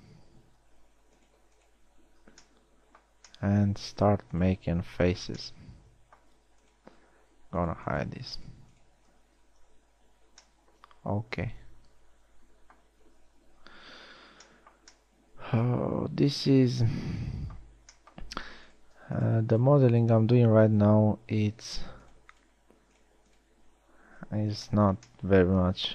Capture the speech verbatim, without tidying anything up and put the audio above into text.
and start making faces. Gonna hide this. Okay. Oh, this is uh, the modeling I'm doing right now. It's it's not very much